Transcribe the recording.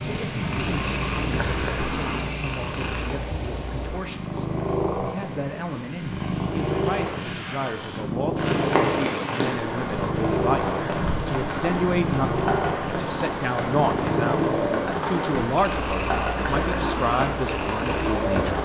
Some will forget that he's a contortionist. He has that element in him. He's a writer who desires that the law can succeed what men and women in daily life, to extenuate nothing, to set down naught in malice. His attitude to a large part of life might be described as one of good nature.